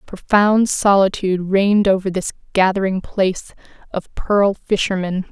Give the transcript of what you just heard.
Profound solitude reigned over this gathering place of pearl fishermen.